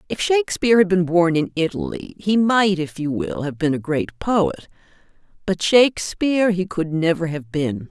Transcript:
If Shakespeare had been born in Italy, he might, if you will, have been a great poet. But Shakespeare he could never have been.